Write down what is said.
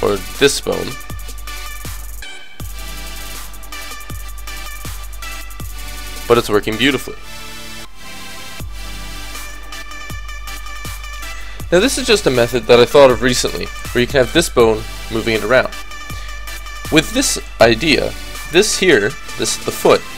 or this bone. But it's working beautifully. Now this is just a method that I thought of recently, where you can have this bone moving it around. With this idea, the foot